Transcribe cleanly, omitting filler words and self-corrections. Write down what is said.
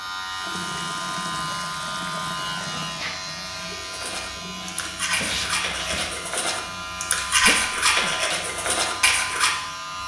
(no speech)